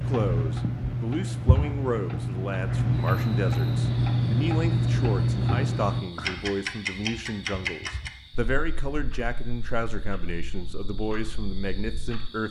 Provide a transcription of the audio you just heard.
Clothes. The loose flowing robes of the lads from the Martian deserts. The knee-length shorts and high stockings of the boys from the Venusian jungles. The vari-colored jacket and trouser combinations of the boys from the magnificent Earth